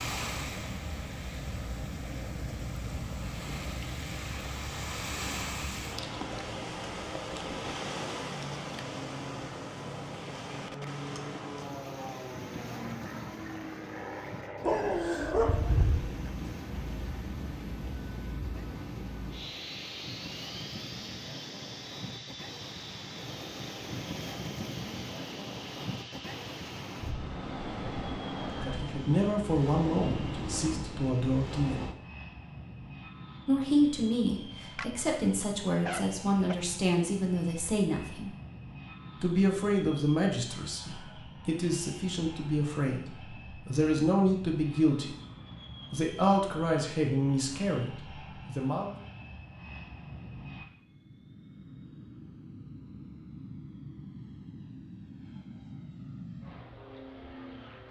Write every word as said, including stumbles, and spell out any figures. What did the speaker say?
Never for one moment ceased to adore Tia. Nor he to me, except in such words as one understands even though they say nothing. To be afraid of the magisters, it is sufficient to be afraid. There is no need to be guilty. The outcries having miscarried, the mouth.